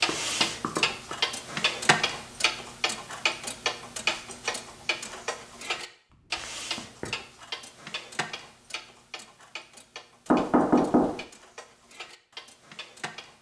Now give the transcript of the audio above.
(no speech)